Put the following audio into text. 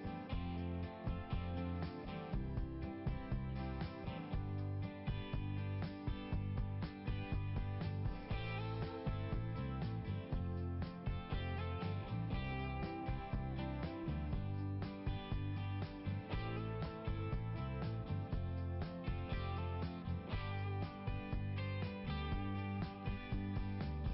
(no speech)